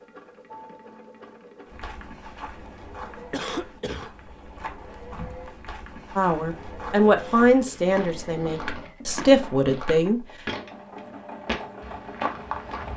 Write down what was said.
Power. And what fine standards they make. Stiff-wooden thing.